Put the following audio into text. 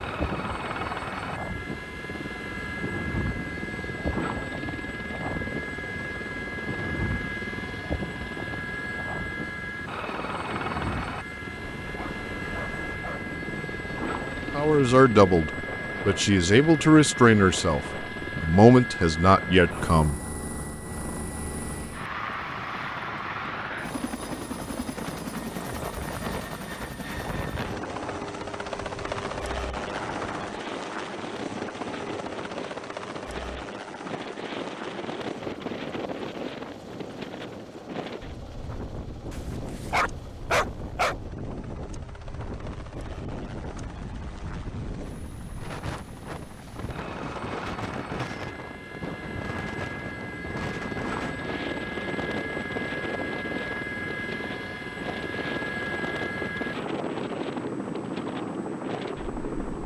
Powers are doubled, but she is able to restrain herself. The moment has not yet come.